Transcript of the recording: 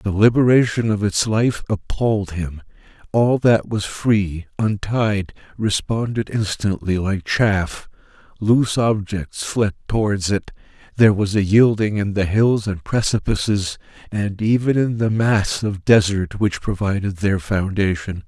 The liberation of its life appalled him. All that was free, untied, responded instantly like chaff. Loose objects fled towards it. There was a yielding in the hills and precipices, and even in the mass of desert which provided their foundation.